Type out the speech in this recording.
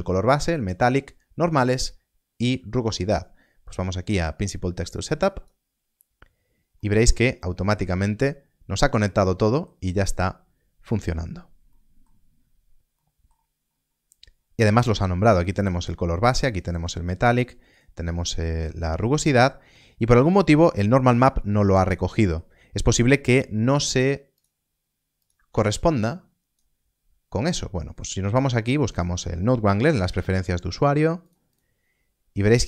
color base, el metallic, normales y rugosidad. Pues vamos aquí a Principal Texture Setup y veréis que automáticamente nos ha conectado todo y ya está funcionando. Y además los ha nombrado. Aquí tenemos el color base, aquí tenemos el metallic, tenemos la rugosidad y por algún motivo el normal map no lo ha recogido. Es posible que no se corresponda con eso. Bueno, pues si nos vamos aquí, buscamos el Node Wrangler en las preferencias de usuario y veréis